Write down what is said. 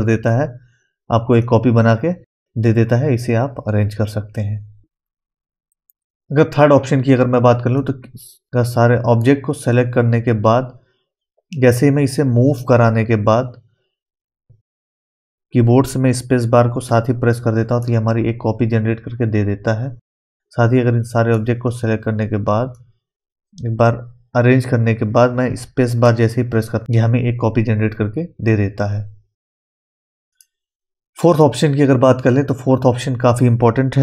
देता है, आपको एक कॉपी बना के दे देता है, इसे आप अरेंज कर सकते हैं। अगर थर्ड ऑप्शन की अगर मैं बात कर लूँ तो सारे ऑब्जेक्ट को सेलेक्ट करने के बाद जैसे ही मैं इसे मूव कराने के बाद कीबोर्ड से मैं स्पेस बार को साथ ही प्रेस कर देता हूँ तो ये हमारी एक कॉपी जनरेट करके दे देता है। साथ ही अगर इन सारे ऑब्जेक्ट को सेलेक्ट करने के बाद एक बार अरेंज करने के बाद मैं स्पेस बार जैसे ही प्रेस करता हूँ हमें एक कॉपी जनरेट करके दे देता है। फोर्थ ऑप्शन की अगर बात कर लें तो फोर्थ ऑप्शन काफ़ी इंपॉर्टेंट है।